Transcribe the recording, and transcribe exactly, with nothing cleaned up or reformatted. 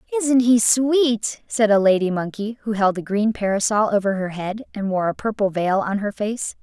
"Isn't he sweet?" said a lady monkey who held a green parasol over her head and wore a purple veil on her face.